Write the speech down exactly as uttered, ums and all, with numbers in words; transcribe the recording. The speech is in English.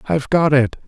I've got it.